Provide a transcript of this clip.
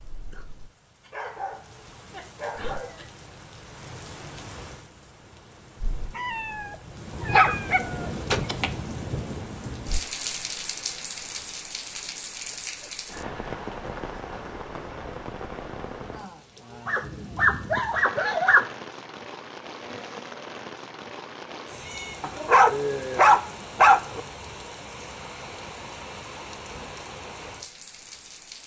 (no speech)